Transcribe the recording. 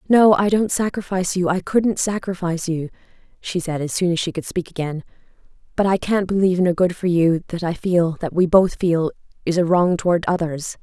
No, I don't sacrifice you. I couldn't sacrifice you, she said as soon as she could speak again. But I can't believe in a good for you that I feel, that we both feel, is a wrong toward others.